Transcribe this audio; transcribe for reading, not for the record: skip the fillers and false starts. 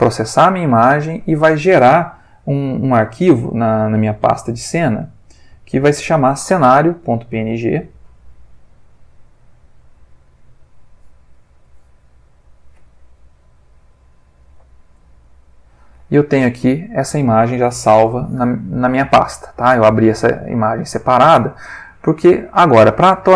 processar a minha imagem e vai gerar um arquivo na minha pasta de cena que vai se chamar cenário.png. E eu tenho aqui essa imagem já salva na minha pasta. Tá? Eu abri essa imagem separada, porque agora, para